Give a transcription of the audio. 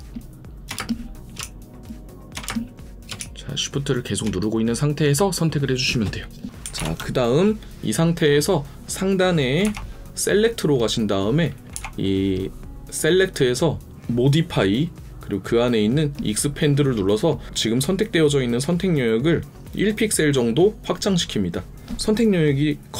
자, 쉬프트를 계속 누르고 있는 상태에서 선택을 해주시면 돼요. 자, 그 다음 이 상태에서 상단에 셀렉트로 가신 다음에 이 셀렉트에서 모디파이 그리고 그 안에 있는 익스펜드를 눌러서 지금 선택되어져 있는 선택 영역을 1픽셀 정도 확장시킵니다. 선택 영역이